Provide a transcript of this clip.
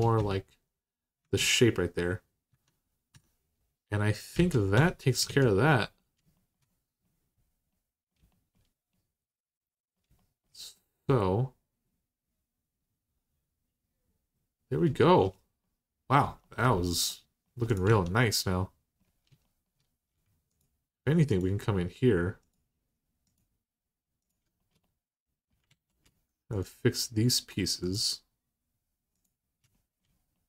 more like the shape right there. And I think that takes care of that. So there we go. Wow, that was looking real nice now. If anything, we can come in here. Fix these pieces.